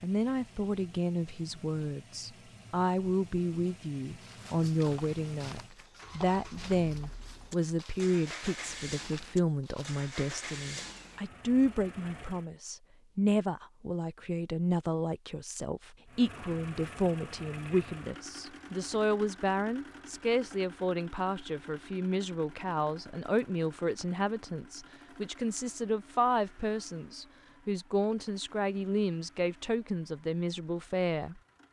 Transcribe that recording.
And then I thought again of his words, "I will be with you on your wedding night." That then was the period fixed for the fulfillment of my destiny. I do break my promise. Never will I create another like yourself, equal in deformity and wickedness. The soil was barren, scarcely affording pasture for a few miserable cows and oatmeal for its inhabitants, which consisted of 5 persons, whose gaunt and scraggy limbs gave tokens of their miserable fare.